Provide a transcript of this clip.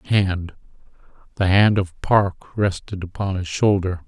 hand. The hand of Park rested upon his shoulder.